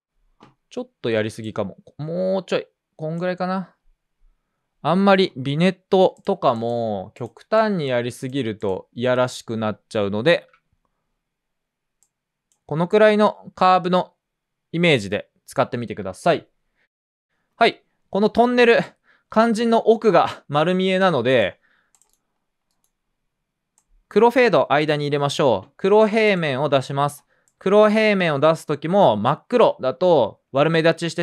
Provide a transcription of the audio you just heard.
ちょっとやりすぎかも。もうちょい。こんぐらいかな。あんまりビネットとかも極端にやりすぎるといやらしくなっちゃうので、このくらいのカーブのイメージで使ってみてください。はい。このトンネル、肝心の奥が丸見えなので、黒フェード間に入れましょう。黒平面を出します。黒平面を出すときも真っ黒だと悪目立ちして